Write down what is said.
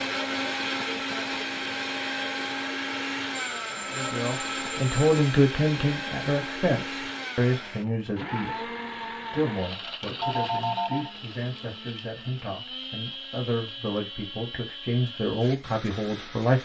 Gabriel, and told him to attend to at her expense various vineyards of the east. Gilmore wrote to have induced his ancestors at Hintock and other village people to exchange their old copyholds for licenses.